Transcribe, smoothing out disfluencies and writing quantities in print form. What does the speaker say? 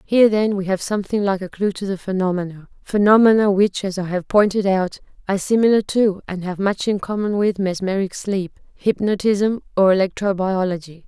Here then we have something like a clue to the phenomena. Phenomena which, as I have pointed out, are similar to and have much in common with mesmeric sleep, hypnotism or electrobiology.